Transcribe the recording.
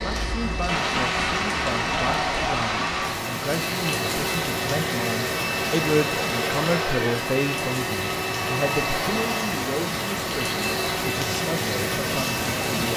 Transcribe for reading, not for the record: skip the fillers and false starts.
Maxim Banzer, gradually the assistance of blank minds, Edward and Comrade Pebble faded from the view, and had the peculiarly rosy expression which a smuggler sometimes sees in the